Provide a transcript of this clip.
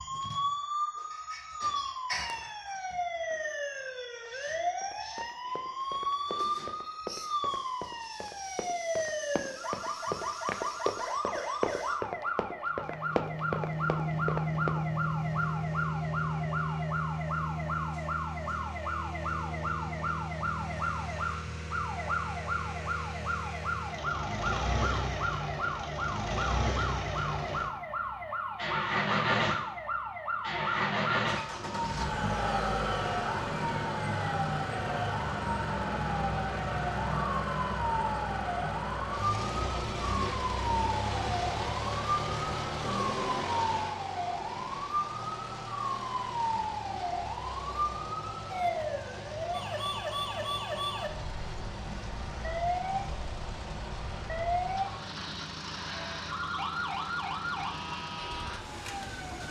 (no speech)